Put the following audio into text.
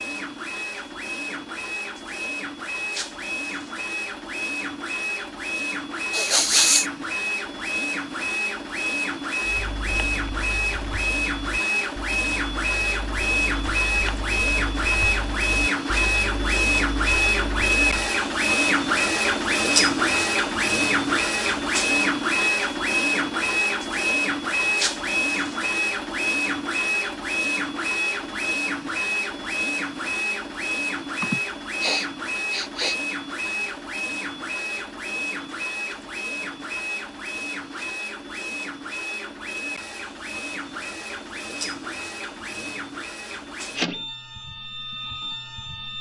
(no speech)